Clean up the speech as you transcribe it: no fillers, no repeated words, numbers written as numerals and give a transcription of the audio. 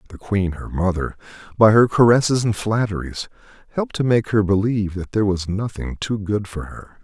The queen, her mother, by her caresses and flatteries, helped to make her believe that there was nothing too good for her.